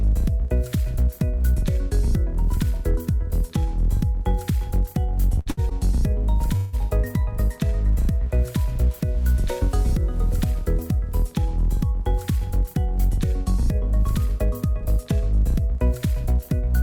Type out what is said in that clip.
(no speech)